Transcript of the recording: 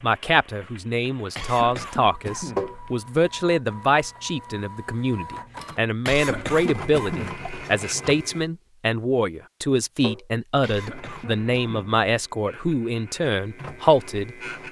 My captor, whose name was Tars Tarkus, was virtually the vice chieftain of the community, and a man of great ability as a statesman and warrior. To his feet and uttered the name of my escort, who, in turn, halted